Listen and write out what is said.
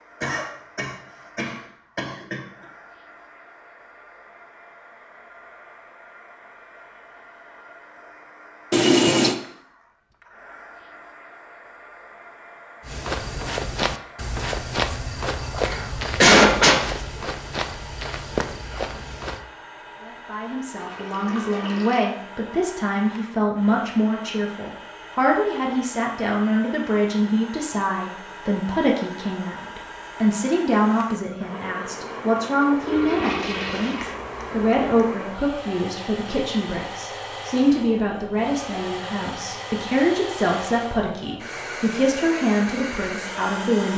By himself along his lonely way, but this time he felt much more cheerful. Hardly had he sat down under the bridge and heaved a sigh, than Puddocky came out, and sitting down opposite him asked, "What's wrong with you now, dear Prince?" "The red ochre cook used for the kitchen bricks seem to be about the reddest thing in the house." The carriage itself set Puddocky, who kissed her hand to the Prince, out of the window.